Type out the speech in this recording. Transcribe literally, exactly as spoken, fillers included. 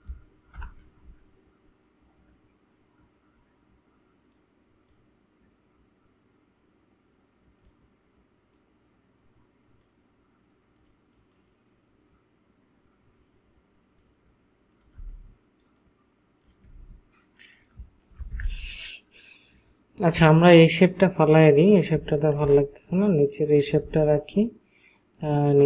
আচ্ছা আমরা এই শেপটা ফালাই দিই, এই শেপটা তো ভালো লাগতেছে না, নিচের এই শেপটা রাখি।